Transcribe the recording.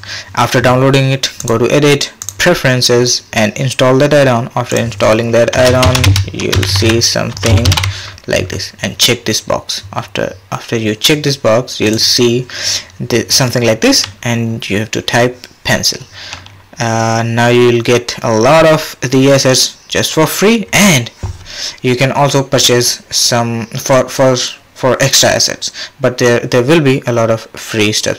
After downloading it, go to Edit, Preferences, and install that add-on. After installing that add-on, you'll see something like this, and check this box. After you check this box, you'll see something like this, and you have to type pencil. Now you'll get a lot of the assets just for free, and you can also purchase some for extra assets, but there will be a lot of free stuff.